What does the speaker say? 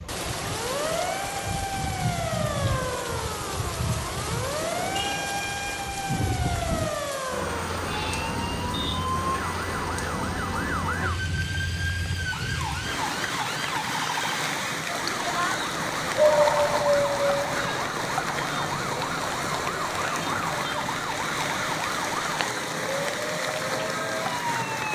(no speech)